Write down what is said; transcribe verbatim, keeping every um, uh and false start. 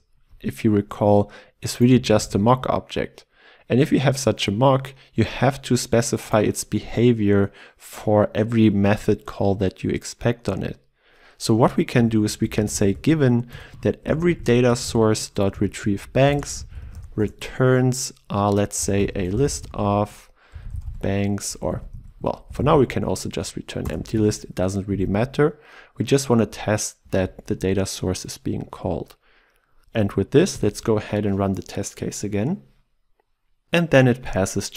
if you recall, is really just a mock object. And if you have such a mock, you have to specify its behavior for every method call that you expect on it. So what we can do is we can say, given that every data source dot retrieve banks returns, uh, let's say, a list of banks, or well, for now we can also just return empty list. It doesn't really matter. We just want to test that the data source is being called. And with this, let's go ahead and run the test case again. And then it passes